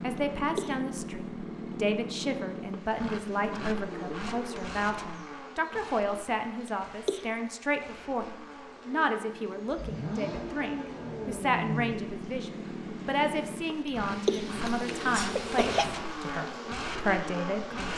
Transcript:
As they passed down the street, David shivered and buttoned his light overcoat closer about him. Dr. Hoyle sat in his office, staring straight before him, not as if he were looking at David Thring, who sat in range of his vision, but as if seeing beyond him in some other time and place. "To her," cried David, calling